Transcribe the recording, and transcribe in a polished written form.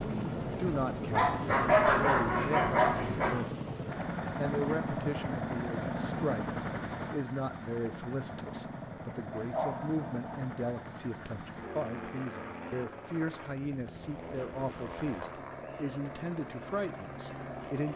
do not count and the repetition of the word strikes is not very felicitous, but the grace of movement and delicacy of touch are pleasing. Where fierce hyenas seek their awful feast is intended to frighten us. It